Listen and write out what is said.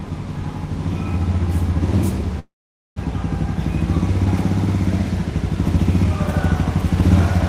(no speech)